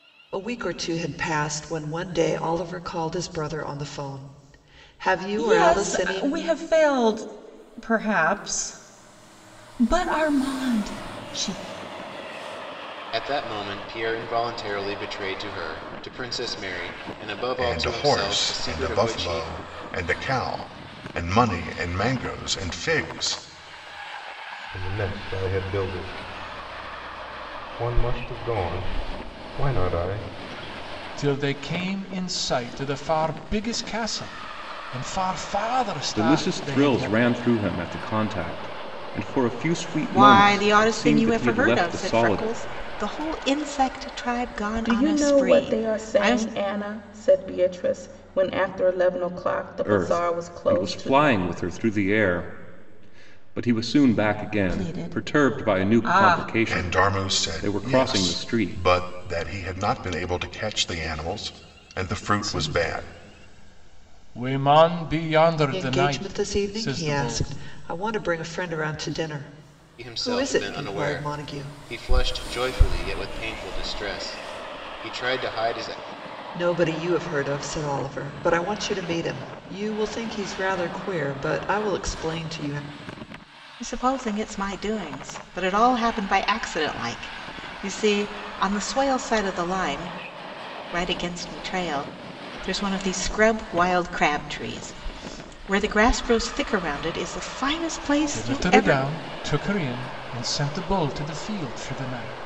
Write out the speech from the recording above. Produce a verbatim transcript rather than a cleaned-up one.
A week or two had passed when one day Oliver called his brother on the phone. "Have you or Alice any—" Yes, we have failed, perhaps. But Armand, she... At that moment, Pierre involuntarily betrayed to her, to Princess Mary, and above all and to himself, horse, the secret and the of buffalo, which he... and the cow, and money, and mangoes, and figs. And the nest I had builded. One must have gone. Why not I? Till they came in sight to the far biggest castle, and far farther still. Delicious thrills ran through him at the contact, and for a few sweet moments, why, the oddest thing you ever heard of, said Freckles. The whole insect tribe gone on a spree. Do you know what they are saying, Anna? Said Beatrice, when after eleven o'clock the bazaar was closed. He was flying with her through the air. But he was soon back again, Pleaded. perturbed by a new ah. complication. And Darmo said they were crossing yes, the street, but that he had not been able to catch the animals, and the fruit was bad. We maun be yonder the, the engagement night, this evening? He asked. I want to bring a friend around to dinner. He himself Who is it? unaware. Montague. He flushed joyfully, yet with painful distress. He tried to hide his... Nobody you have heard of, said Oliver, but I want you to meet him. You will think he's rather queer, but I will explain to you. Supposing it's my doings, but it all happened by accident-like. You see, on the swale side of the line, right against the trail, there's one of these scrub wild crab trees. Where the grass grows thick around it is the finest place you ever... They lifted her down, took her in, and sent the bull to the field for the night.